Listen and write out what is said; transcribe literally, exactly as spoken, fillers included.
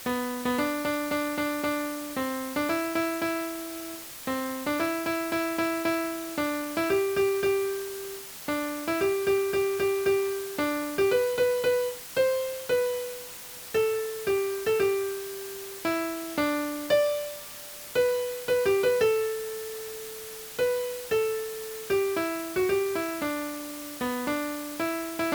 (no speech)